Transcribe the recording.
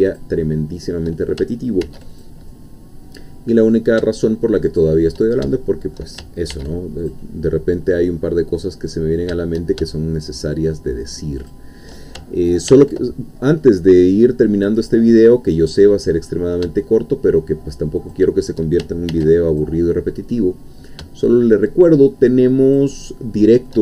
tremendísimamente repetitivo. Y la única razón por la que todavía estoy hablando es porque pues eso, ¿no? De repente hay un par de cosas que se me vienen a la mente que son necesarias de decir. Solo que antes de ir terminando este video, que yo sé va a ser extremadamente corto, pero que pues tampoco quiero que se convierta en un video aburrido y repetitivo, solo les recuerdo, tenemos directo